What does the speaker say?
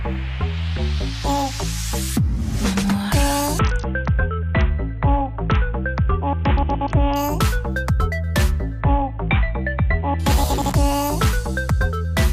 (no speech)